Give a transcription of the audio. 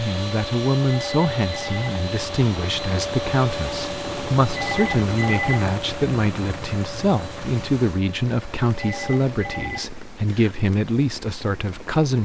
him that a woman so handsome and distinguished as the Countess must certainly make a match that might lift himself into the region of county celebrities, and give him at least a sort of cousin